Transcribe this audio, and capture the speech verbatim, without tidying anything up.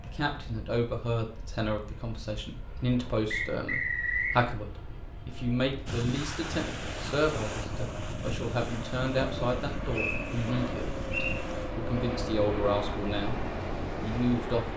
The captain had overheard the tenor of the conversation and interposed sternly. "Hakkabut, if you make the least attempt to serve our visitor, I shall have you turned outside that door immediately." What convinced the old rascal now? He moved off